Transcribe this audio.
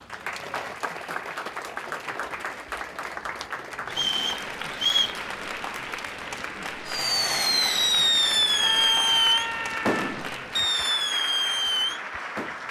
(no speech)